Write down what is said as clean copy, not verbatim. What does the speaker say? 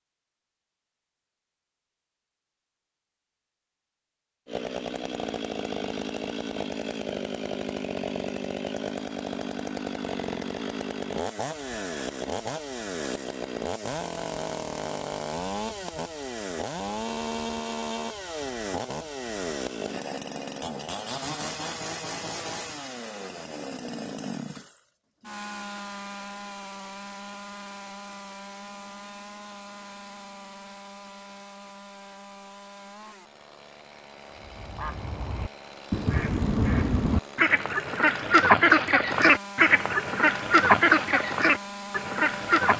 (no speech)